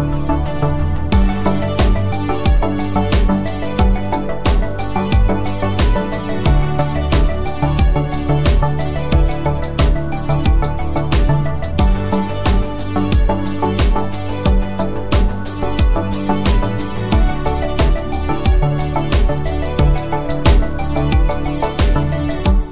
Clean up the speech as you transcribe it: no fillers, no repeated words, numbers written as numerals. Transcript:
(no speech)